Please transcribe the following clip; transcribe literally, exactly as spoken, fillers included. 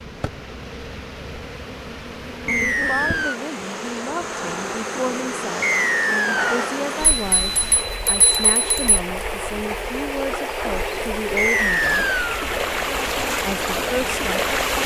While the women loved him before himself, and busy as I was, I snatched a moment to say a few words of hope to the old mother. As the first step